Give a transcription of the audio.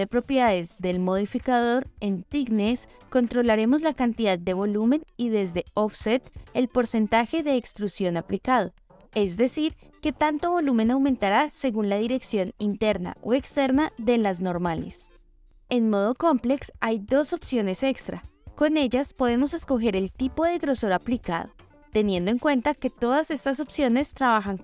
de propiedades del modificador en thickness, controlaremos la cantidad de volumen y desde offset el porcentaje de extrusión aplicado, es decir, que tanto volumen aumentará según la dirección interna o externa de las normales. En modo complex hay dos opciones extra. Con ellas podemos escoger el tipo de grosor aplicado, teniendo en cuenta que todas estas opciones trabajan